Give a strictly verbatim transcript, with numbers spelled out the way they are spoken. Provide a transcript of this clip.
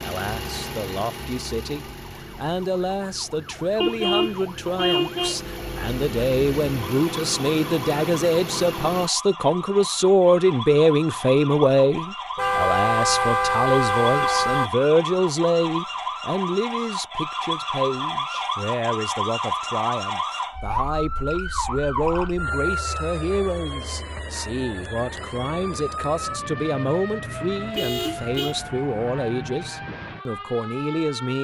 Alas, the lofty city, and alas, the trebly hundred triumphs, and the day when Brutus made the dagger's edge surpass the conqueror's sword in bearing fame away. Alas for Tully's voice and Virgil's lay, and Livy's pictured page. Where is the Rock of Triumph, the high place where Rome embraced her heroes? See what crimes it costs to be a moment free and famous through all ages. Of Cornelia's meal